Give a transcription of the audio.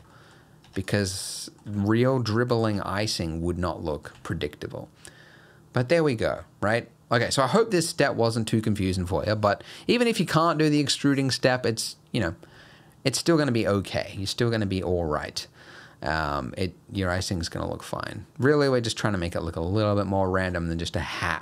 because real dribbling icing would not look predictable. But there we go, right? Okay, so I hope this step wasn't too confusing for you, but even if you can't do the extruding step, it's, you know, it's still going to be okay. You're still going to be all right. Your icing's going to look fine. Really, we're just trying to make it look a little bit more random than just a hat